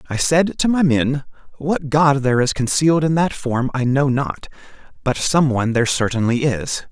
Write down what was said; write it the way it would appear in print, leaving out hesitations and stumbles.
I said to my men, What god there is concealed in that form I know not, but someone there certainly is.